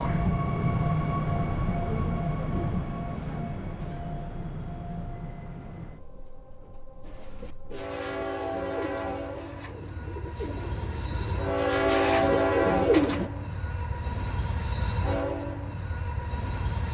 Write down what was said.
(no speech)